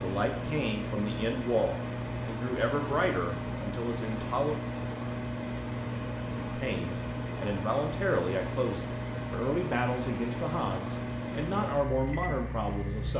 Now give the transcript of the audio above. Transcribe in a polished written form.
The light came from the end wall. It grew ever brighter until its intolerable pain, and involuntarily I closed it. Early battles against the Hans, and not our more modern problems of